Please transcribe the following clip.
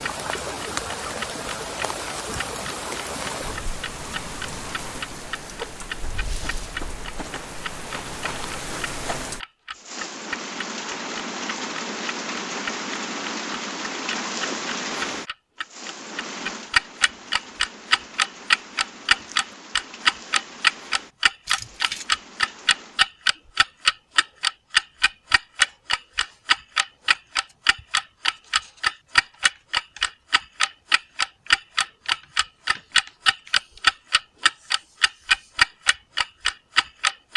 (no speech)